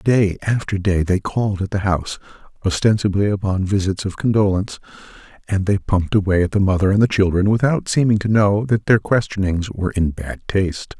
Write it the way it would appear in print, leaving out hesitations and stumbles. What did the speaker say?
Day after day they called at the house, ostensibly upon visits of condolence, and they pumped away at the mother and the children without seeming to know that their questionings were in bad taste.